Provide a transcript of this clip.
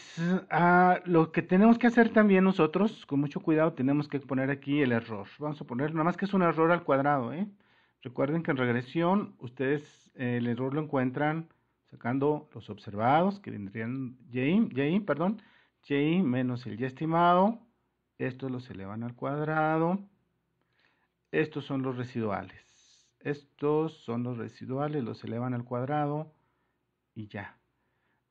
Lo que tenemos que hacer también nosotros, con mucho cuidado, tenemos que poner aquí el error. Vamos a poner nada más que es un error al cuadrado, Recuerden que en regresión ustedes el error lo encuentran sacando los observados, que vendrían y menos el ya estimado. Estos los elevan al cuadrado. Estos son los residuales. Estos son los residuales, los elevan al cuadrado y ya.